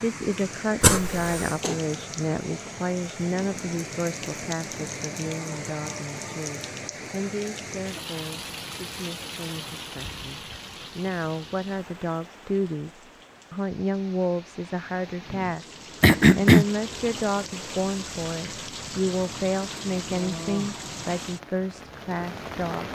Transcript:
This is a cut and drying operation that requires none of the resourceful tactics of man and dog in the zoo, and is therefore dismissed from the discussion. Now, what are the dog's duties? To hunt young wolves is a harder task, and unless your dog is born for it, you will fail to make anything like a first-class dog.